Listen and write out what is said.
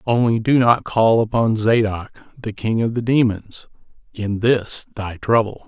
Only do not call upon Zadok, the king of the demons, in this thy trouble.